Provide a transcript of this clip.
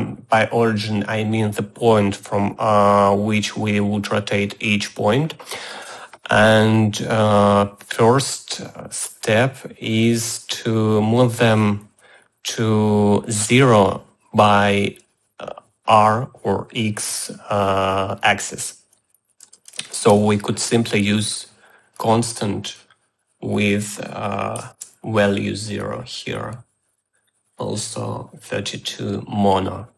By origin, I mean the point from which we would rotate each point. And first step is to move them to 0 by R or X axis. So we could simply use constant with value 0 here. Also 32 mono.